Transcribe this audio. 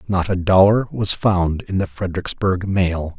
Not a dollar was found in the Fredericksburg mail.